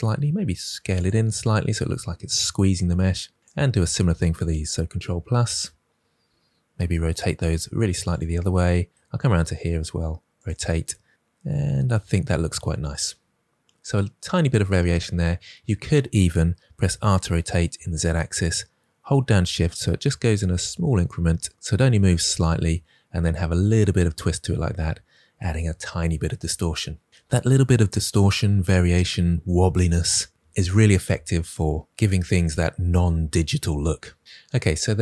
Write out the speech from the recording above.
slightly, maybe scale it in slightly so it looks like it's squeezing the mesh, and do a similar thing for these. So Control plus, maybe rotate those really slightly the other way. I'll come around to here as well, rotate, and I think that looks quite nice. So a tiny bit of variation there. You could even press R to rotate in the Z axis, hold down Shift so it just goes in a small increment, so it only moves slightly, and then have a little bit of twist to it like that, adding a tiny bit of distortion. That little bit of distortion, variation, wobbliness is really effective for giving things that non-digital look. Okay, so